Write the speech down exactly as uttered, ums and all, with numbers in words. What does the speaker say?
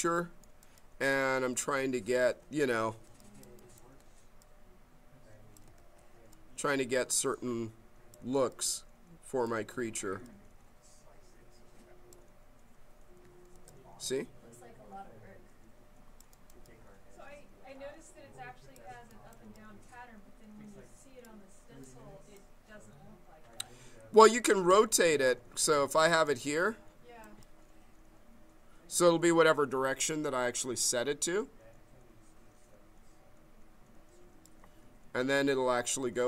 and I'm trying to get, you know, trying to get certain looks for my creature. See? Looks like a lot of brick. So I, I noticed that it actually has an up and down pattern, but then when you see it on the stencil, it doesn't look like that. Well, you can rotate it. So if I have it here, yeah. So it'll be whatever direction that I actually set it to. And then it'll actually go